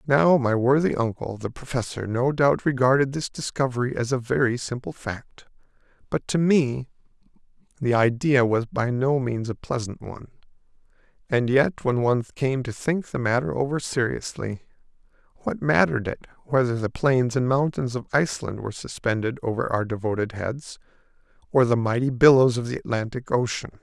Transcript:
Now, my worthy uncle, the professor, no doubt regarded this discovery as a very simple fact. But to me, the idea was by no means a pleasant one. And yet, when one came to think the matter over seriously, what mattered it whether the plains and mountains of Iceland were suspended over our devoted heads, or the mighty billows of the Atlantic Ocean?